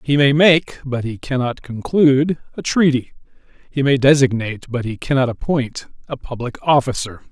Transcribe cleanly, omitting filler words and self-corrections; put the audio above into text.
He may make, but he cannot conclude, a treaty. He may designate, but he cannot appoint a public officer.